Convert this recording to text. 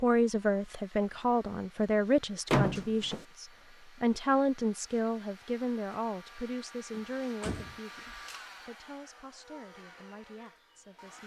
quarries of earth have been called on for their richest contributions, and talent and skill have given their all to produce this enduring work of beauty that tells posterity of the mighty acts of this